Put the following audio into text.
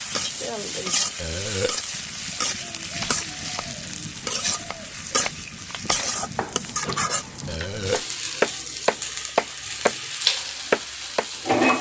Gently.